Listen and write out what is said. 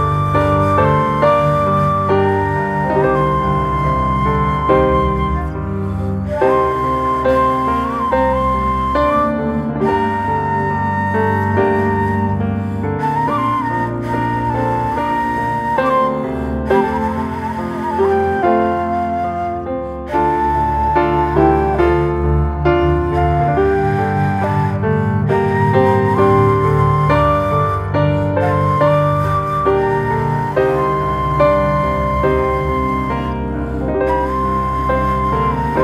(no speech)